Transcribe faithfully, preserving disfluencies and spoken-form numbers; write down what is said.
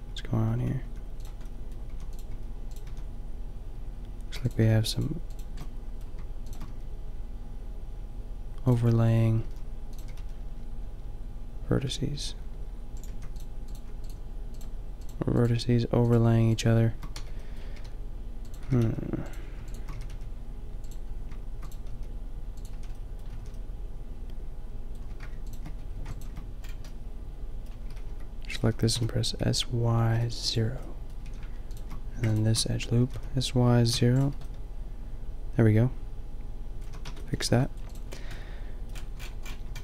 What's going on here? Looks like we have some overlaying vertices. Or vertices overlaying each other. Hmm. Select this and press S Y zero. And then this edge loop, S Y zero. There we go. Fix that.